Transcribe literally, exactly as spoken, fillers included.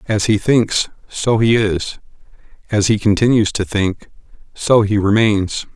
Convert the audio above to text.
As he thinks, so he is. As he continues to think, so he remains.